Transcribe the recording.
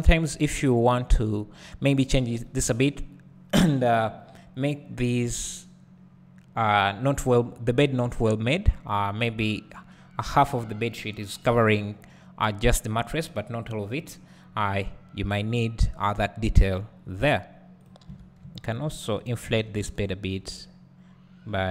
Sometimes if you want to maybe change this a bit and make these the bed not well made, maybe half of the bed sheet is covering just the mattress but not all of it, you might need that detail there. You can also inflate this bed a bit by